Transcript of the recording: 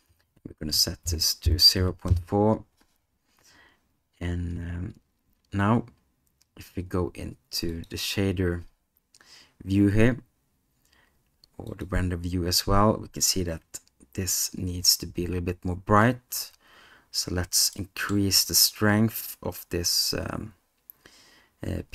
We're going to set this to 0.4. And now if we go into the shader view here, or the render view as well, we can see that this needs to be a little bit more bright. So let's increase the strength of this